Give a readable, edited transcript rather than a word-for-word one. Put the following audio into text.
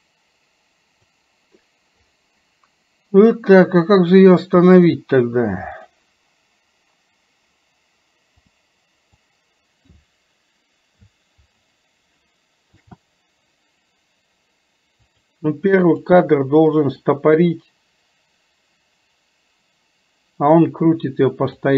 Вот так, а как же ее остановить тогда? Ну, первый кадр должен стопорить, а он крутит ее постоянно.